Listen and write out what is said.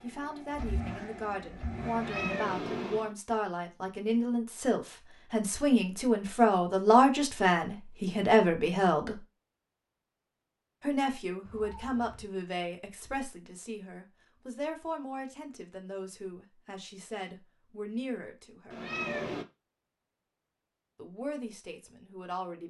He found that evening in the garden, wandering about in the warm starlight like an indolent sylph, and swinging to and fro the largest fan he had ever beheld. Her nephew, who had come up to Vevey expressly to see her, was therefore more attentive than those who, as she said, were nearer to her. The worthy statesman, who had already